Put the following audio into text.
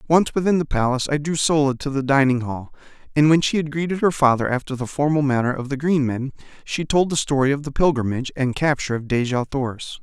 Once within the palace, I drew Sola to the dining hall, and when she had greeted her father after the formal manner of the green men, she told the story of the pilgrimage and capture of Dejah Thoris.